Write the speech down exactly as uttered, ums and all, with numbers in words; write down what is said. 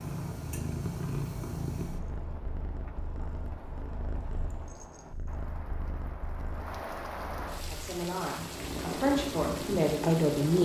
A French fork led by Daubigny.